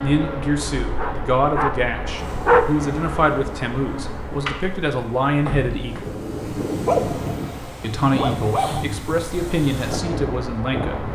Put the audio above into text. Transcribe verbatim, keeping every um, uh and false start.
In Girsu, the god of Lagash, who is identified with Tammuz, was depicted as a lion-headed eagle. The Etana eagle expressed the opinion that Sita was in Lanka,